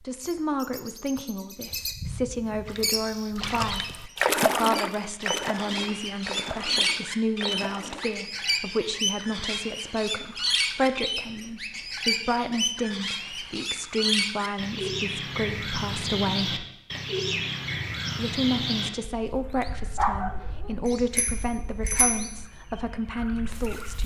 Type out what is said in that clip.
Just as Margaret was thinking all this, sitting over the drawing room fire, her father restless and uneasy under the pressure of this newly aroused fear, of which he had not as yet spoken, Frederick came in. His brightness dimmed, the extreme violence of his grief passed away. Little nothings to say all breakfast time, in order to prevent the recurrence of her companion's thoughts